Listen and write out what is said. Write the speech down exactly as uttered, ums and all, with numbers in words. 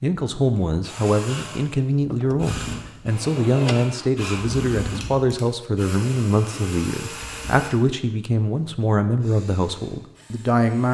Yankel's home was, however, inconveniently remote, and so the young man stayed as a visitor at his father's house for the remaining months of the year, after which he became once more a member of the household. The dying man